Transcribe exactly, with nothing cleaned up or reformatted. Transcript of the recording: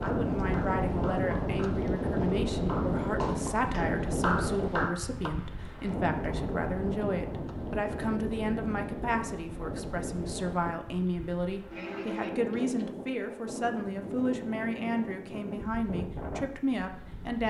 I wouldn't mind writing a letter of angry recrimination or heartless satire to some suitable recipient. In fact, I should rather enjoy it. But I've come to the end of my capacity for expressing servile amiability. They had good reason to fear, for suddenly a foolish Merry Andrew came behind me, tripped me up, and